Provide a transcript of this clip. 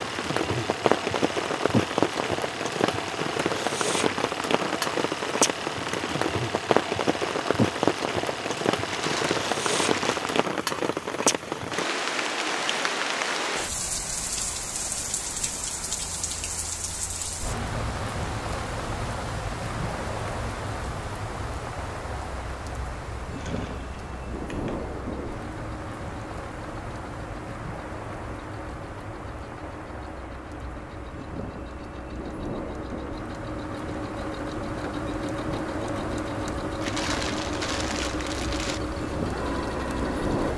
(no speech)